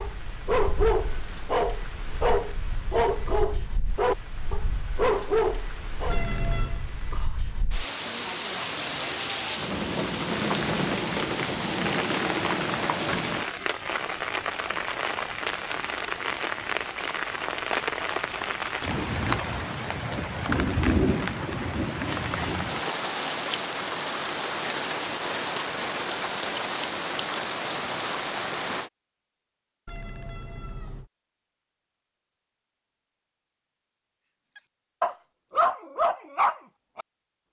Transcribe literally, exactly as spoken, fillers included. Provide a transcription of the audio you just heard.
(no speech)